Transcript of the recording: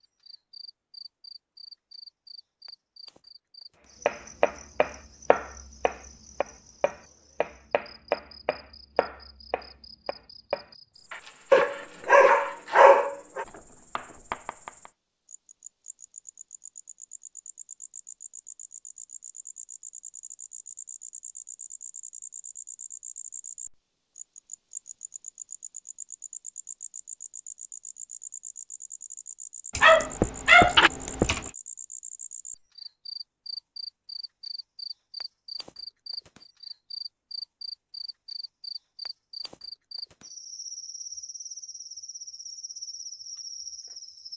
(no speech)